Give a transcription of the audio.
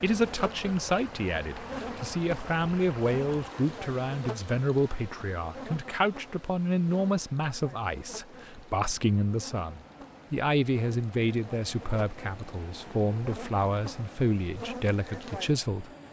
It is a touching sight, he added, to see a family of whales grouped around its venerable patriarch, and couched upon an enormous mass of ice, basking in the sun. The ivy has invaded their superb capitals, formed of flowers and foliage delicately chiseled.